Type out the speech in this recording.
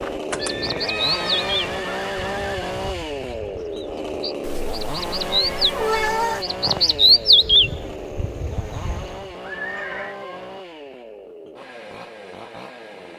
(no speech)